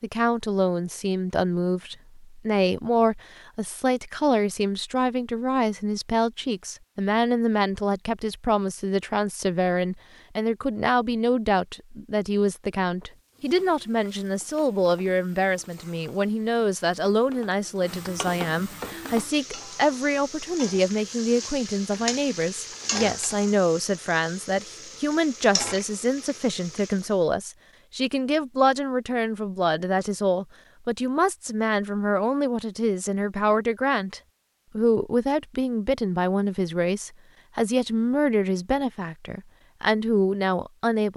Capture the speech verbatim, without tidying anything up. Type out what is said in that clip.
The Count alone seemed unmoved. Nay, more, a slight colour seemed striving to rise in his pale cheeks. The man in the mantle had kept his promise to the Transteverin, and there could now be no doubt that he was the Count. He did not mention a syllable of your embarrassment to me, when he knows that, alone and isolated as I am, I seek every opportunity of making the acquaintance of my neighbours. Yes, I know, said Franz, that human justice is insufficient to console us. She can give blood in return for blood, that is all. But you must demand from her only what it is in her power to grant. Who, without being bitten by one of his race, has yet murdered his benefactor, and who, now unable